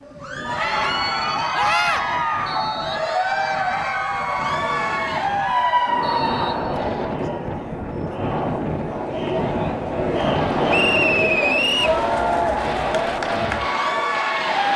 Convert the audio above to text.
(no speech)